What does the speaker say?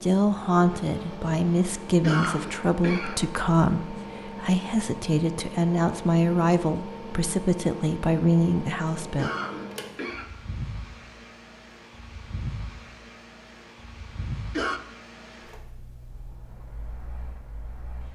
Still haunted by misgivings of trouble to come, I hesitated to announce my arrival precipitately by ringing the house bell.